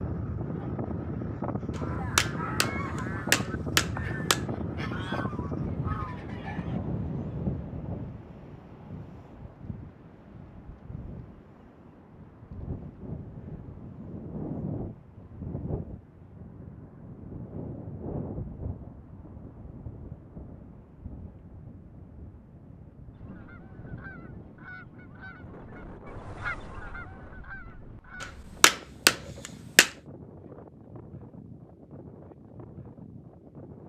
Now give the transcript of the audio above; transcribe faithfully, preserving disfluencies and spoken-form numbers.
(no speech)